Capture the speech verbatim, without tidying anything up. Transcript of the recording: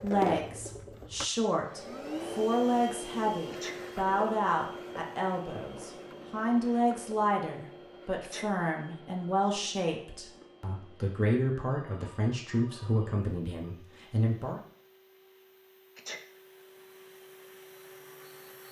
Legs short, forelegs heavy, bowed out at elbows. Hind legs lighter, but firm and well-shaped. The greater part of the French troops who accompanied him and embarked